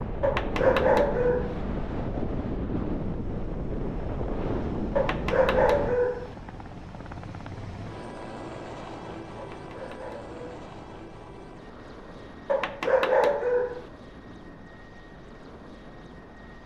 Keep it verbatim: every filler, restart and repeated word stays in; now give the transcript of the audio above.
(no speech)